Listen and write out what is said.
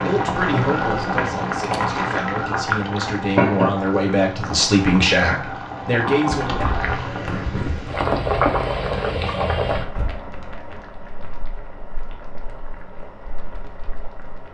It looked pretty hopeless until some sinister family could see Mr. Ding were on their way back to the sleeping shack. Their gaze went down.